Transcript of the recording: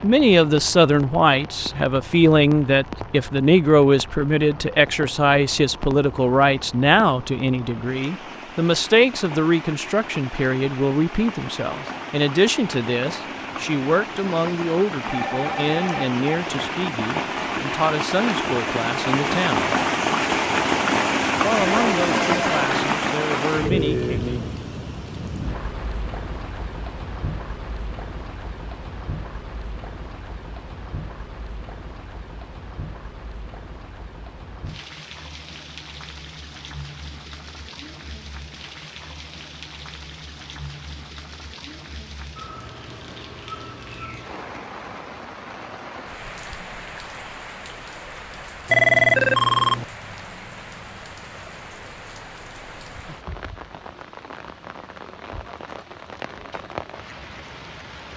Many of the Southern whites have a feeling that if the Negro is permitted to exercise his political rights now to any degree, the mistakes of the Reconstruction period will repeat themselves. In addition to this, she worked among the older people in and near Tuskegee and taught a Sunday school class in the town. Well, among those two classes, there were many